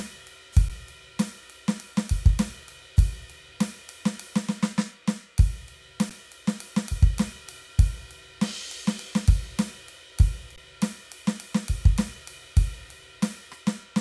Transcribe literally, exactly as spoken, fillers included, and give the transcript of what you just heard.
(no speech)